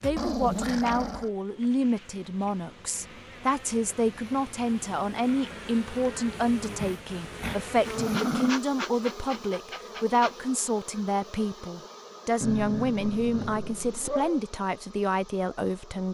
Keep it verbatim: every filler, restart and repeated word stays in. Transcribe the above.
They were what we now call limited monarchs. That is, they could not enter on any important undertaking affecting the kingdom or the public without consulting their people. Dozen young women whom I consider splendid types of the ideal Overton